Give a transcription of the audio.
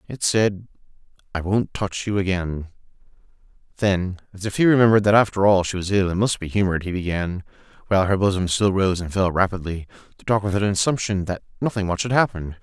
It said, "I won't touch you again." Then, as if he remembered that after all she was ill and must be humoured, he began, while her bosom still rose and fell rapidly, to talk with an assumption that nothing much had happened.